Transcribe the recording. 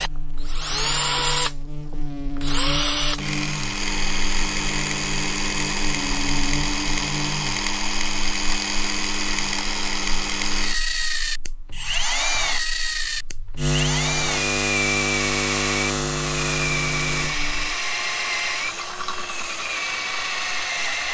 (no speech)